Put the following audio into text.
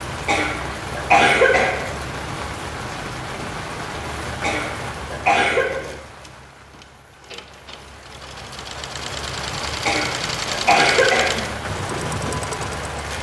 (no speech)